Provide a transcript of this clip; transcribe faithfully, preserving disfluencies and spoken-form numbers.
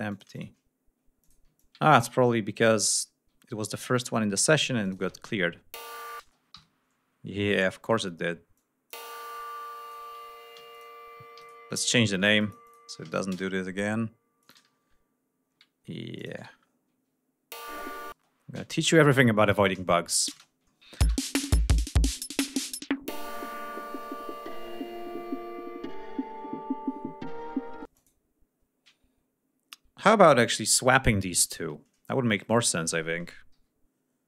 empty. Ah, it's probably because it was the first one in the session and got cleared. Yeah, of course it did. Let's change the name so it doesn't do this again. Yeah. I'm gonna teach you everything about avoiding bugs. How about actually swapping these two? That would make more sense, I think.